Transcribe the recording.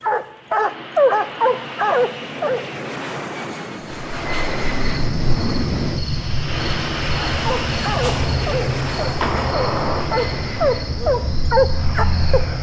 (no speech)